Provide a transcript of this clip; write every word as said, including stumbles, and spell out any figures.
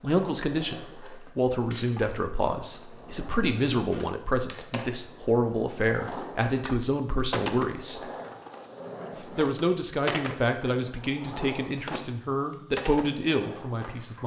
My uncle's condition, Walter resumed after a pause, is a pretty miserable one at present, with this horrible affair added to his own personal worries. There was no disguising the fact that I was beginning to take an interest in her that boded ill for my peace of mind.